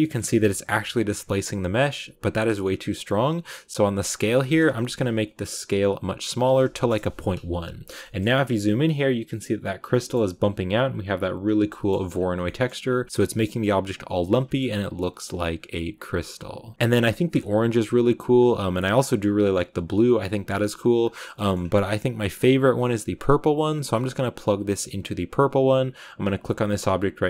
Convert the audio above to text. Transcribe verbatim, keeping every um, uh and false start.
you can see that it's actually displacing the mesh, but that is way too strong. So on the scale here, I'm just gonna make the scale much smaller to like a zero point one. And now if you zoom in here, you can see that that crystal is bumping out and we have that really cool Voronoi texture. So it's making the object all lumpy and it looks like a crystal. And then I think the orange is really cool. Um, and I also do really like the blue. I think that is cool. Um, but I think my favorite one is the purple one. So I'm just gonna plug this into the purple one. I'm gonna click on this object right